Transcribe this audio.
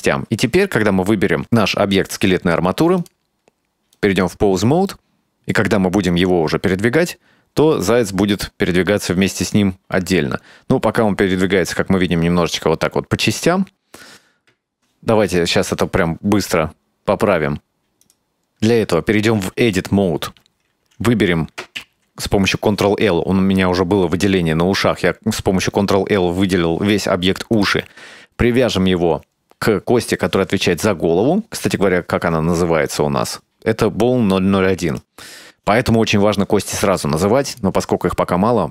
И теперь, когда мы выберем наш объект скелетной арматуры, перейдем в Pose Mode, и когда мы будем его уже передвигать, то заяц будет передвигаться вместе с ним отдельно. Ну, пока он передвигается, как мы видим, немножечко вот так вот по частям. Давайте сейчас это прям быстро поправим. Для этого перейдем в Edit Mode, выберем с помощью Ctrl-L, у меня уже было выделение на ушах, я с помощью Ctrl-L выделил весь объект уши, привяжем его к кости, которая отвечает за голову. Кстати говоря, как она называется у нас? Это Bone 001. Поэтому очень важно кости сразу называть, но поскольку их пока мало,